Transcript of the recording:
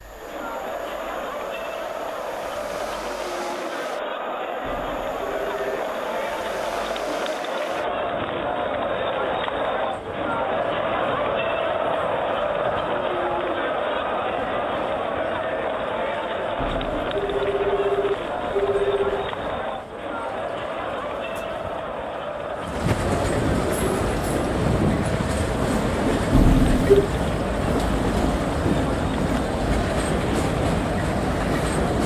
(no speech)